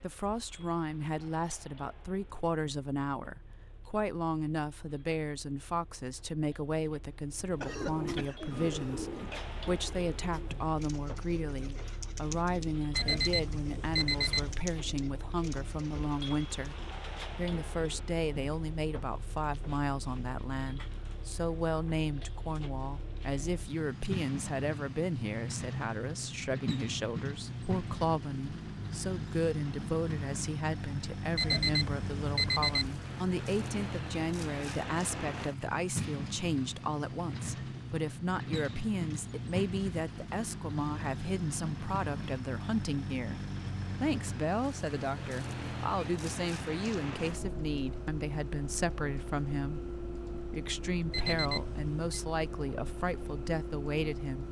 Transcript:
The frost rime had lasted about 3/4 of an hour, quite long enough for the bears and foxes to make away with a considerable quantity of provisions, which they attacked all the more greedily, arriving as they did when the animals were perishing with hunger from the long winter. During the first day they only made about 5 miles on that land, so well named Cornwall. "As if Europeans had ever been here," said Hatteras, shrugging his shoulders. Poor Clawbonny, so good and devoted as he had been to every member of the little colony. On the 18th of January, the aspect of the ice field changed all at once. But if not Europeans, it may be that the Esquimaux have hidden some product of their hunting here. "Thanks, Belle," said the doctor. "I'll do the same for you in case of need." And they had been separated from him. Extreme peril and most likely a frightful death awaited him.